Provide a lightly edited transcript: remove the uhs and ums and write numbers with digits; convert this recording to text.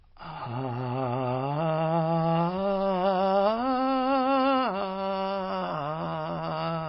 (no speech)